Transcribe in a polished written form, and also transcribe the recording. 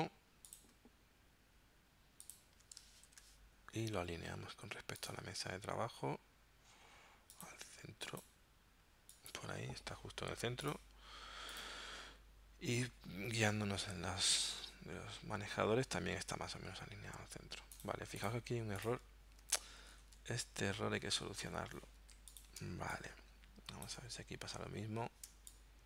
y lo alineamos con respecto a la mesa de trabajo al centro. Por ahí está justo en el centro, y guiándonos en los manejadores también está más o menos alineado al centro. Vale, fijaos que aquí hay un error. Este error hay que solucionarlo. Vale, vamos a ver si aquí pasa lo mismo.